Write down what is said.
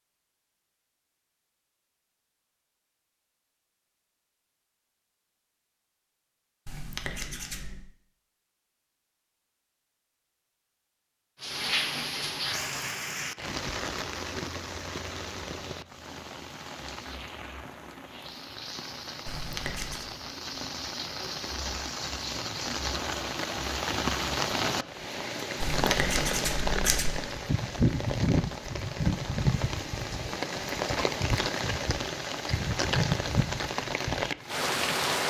(no speech)